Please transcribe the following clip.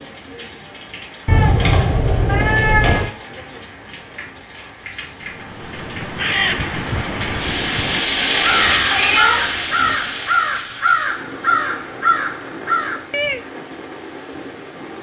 (no speech)